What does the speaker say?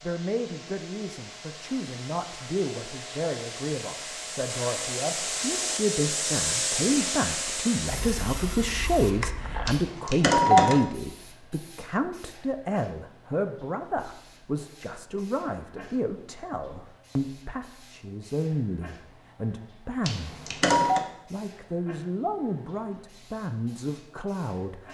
There may be good reasons for choosing not to do what is very agreeable, said Dorothea. Monsieur Dessein came back to let us out of the chaise and acquaint the lady. The Count de L, her brother, was just arrived at the hotel, in patches only, and bands, like those long bright bands of cloud